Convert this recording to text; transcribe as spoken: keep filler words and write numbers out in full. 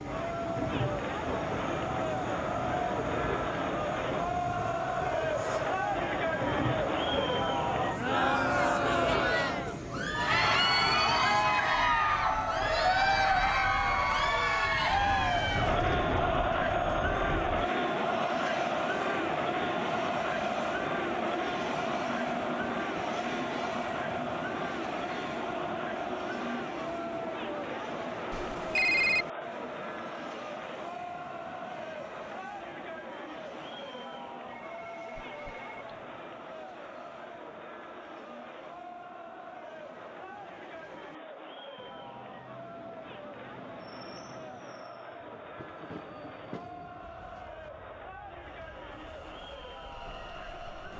(no speech)